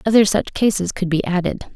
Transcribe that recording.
Other such cases could be added.